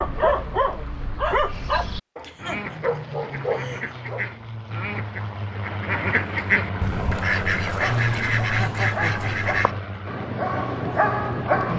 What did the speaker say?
(no speech)